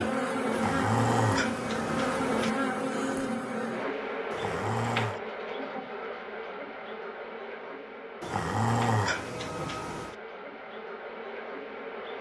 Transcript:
(no speech)